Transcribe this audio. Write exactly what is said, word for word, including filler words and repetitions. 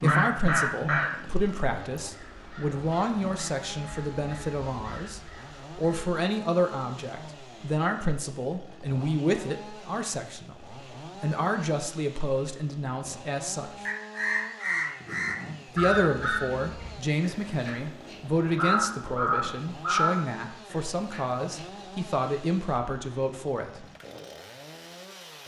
If our principle, put in practice, would wrong your section for the benefit of ours, or for any other object, then our principle, and we with it, are sectional, and are justly opposed and denounced as such. The other of the four, James McHenry, voted against the prohibition, showing that, for some cause, he thought it improper to vote for it.